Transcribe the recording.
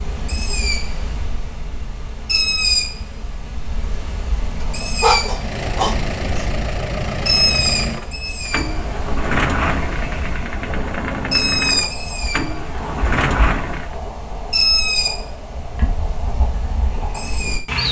(no speech)